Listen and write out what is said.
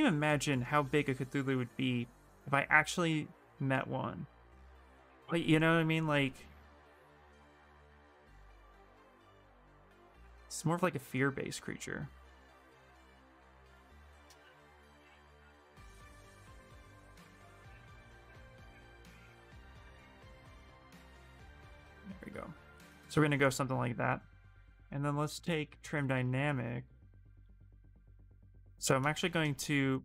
can't imagine how big a Cthulhu would be if I actually met one. Like, you know what I mean? Like, it's more of like a fear-based creature. There we go. So we're gonna go something like that. And then let's take Trim Dynamic. So I'm actually going to